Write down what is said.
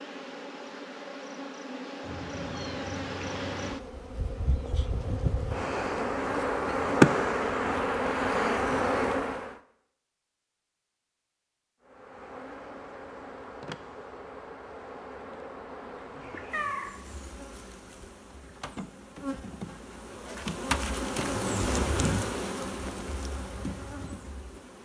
(no speech)